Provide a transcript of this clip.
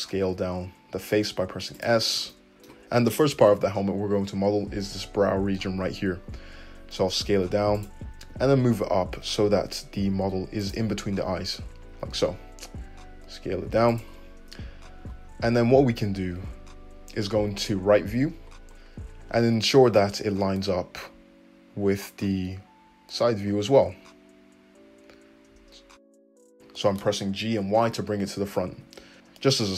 scale down the face by pressing S. And the first part of the helmet we're going to model is this brow region right here. So I'll scale it down and then move it up so that the model is in between the eyes, like so. Scale it down. And then what we can do is go into right view and ensure that it lines up with the side view as well. So I'm pressing G and Y to bring it to the front. Just as a